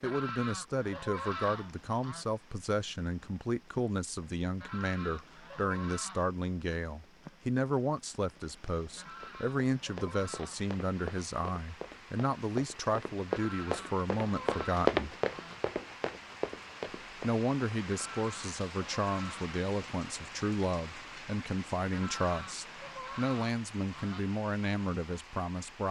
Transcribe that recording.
It would have been a study to have regarded the calm self-possession and complete coolness of the young commander during this startling gale. He never once left his post. Every inch of the vessel seemed under his eye, and not the least trifle of duty was for a moment forgotten. No wonder he discourses of her charms with the eloquence of true love and confiding trust. No landsman can be more enamored of his promised bride.